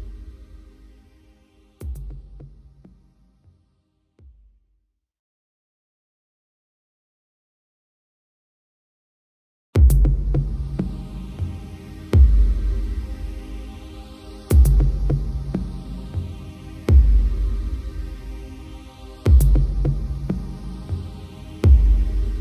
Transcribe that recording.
(no speech)